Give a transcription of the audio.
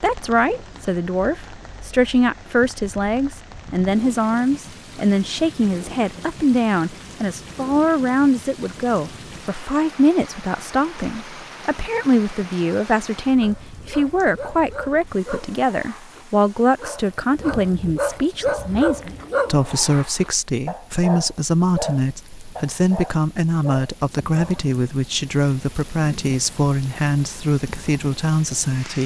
"That's right," said the dwarf, stretching out first his legs, and then his arms, and then shaking his head up and down and as far around as it would go, for 5 minutes without stopping, apparently with the view of ascertaining if he were quite correctly put together, while Gluck stood contemplating him in speechless amazement. The officer of 60, famous as a martinet, had then become enamoured of the gravity with which she drove the proprieties 4 in hand through the Cathedral Town Society,